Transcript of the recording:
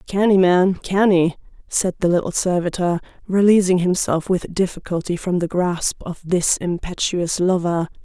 "Canny, man, canny," said the little servitor, releasing himself with difficulty from the grasp of this impetuous lover.